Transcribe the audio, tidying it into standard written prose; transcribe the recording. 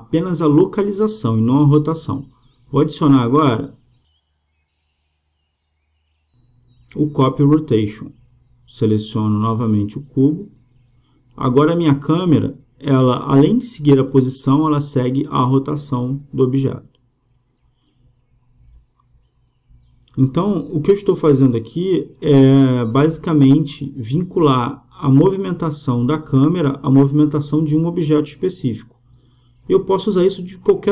apenas a localização e não a rotação. Vou adicionar agora o Copy Rotation. Seleciono novamente o cubo. Agora a minha câmera, ela, além de seguir a posição, ela segue a rotação do objeto. Então, o que eu estou fazendo aqui é basicamente vincular a movimentação da câmera à movimentação de um objeto específico. Eu posso usar isso de qualquer